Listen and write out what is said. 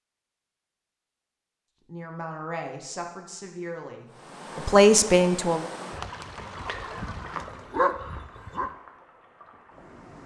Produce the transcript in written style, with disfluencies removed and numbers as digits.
near Monterey suffered severely, the place being to a